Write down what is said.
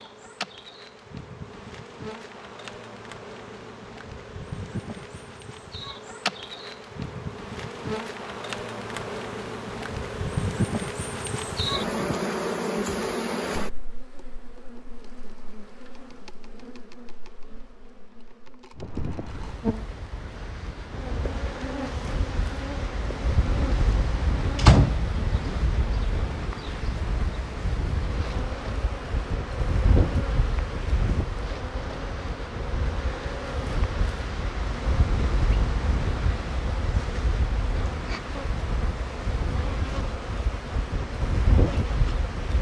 (no speech)